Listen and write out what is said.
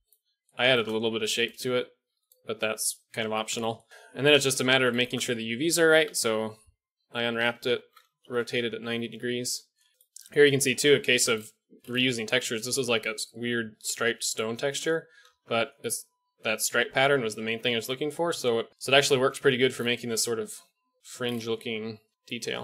I added a little bit of shape to it, but that's kind of optional. And then it's just a matter of making sure the UVs are right, so I unwrapped it, rotated at 90 degrees. Here you can see too a case of reusing textures. This was like a weird striped stone texture, but that stripe pattern was the main thing I was looking for, so it actually works pretty good for making this sort of fringe looking detail.